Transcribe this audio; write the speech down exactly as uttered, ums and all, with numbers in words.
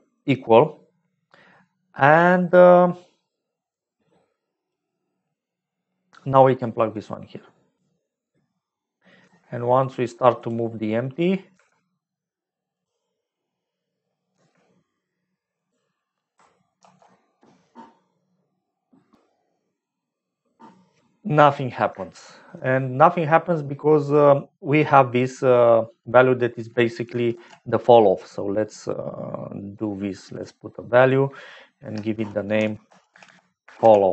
equal, and uh, now we can plug this one here. And once we start to move the empty, nothing happens. And nothing happens because uh, we have this uh, value that is basically the fall off. So let's uh, do this. Let's put a value and give it the name fall off.